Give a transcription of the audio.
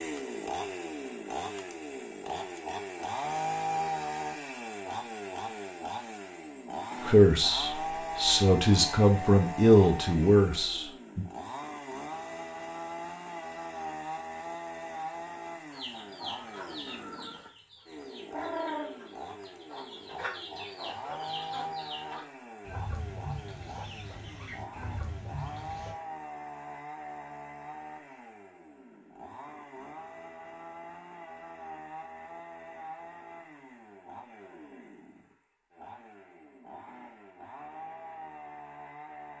Curse, so 'tis come from ill to worse.